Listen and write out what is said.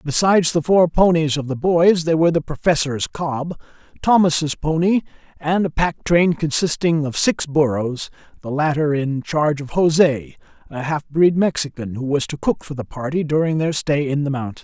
Besides the 4 ponies of the boys, there were the professor's cob, Thomas's pony, and a pack train consisting of 6 burros, the latter in charge of Jose, a half-breed Mexican who was to cook for the party during their stay in the mountains.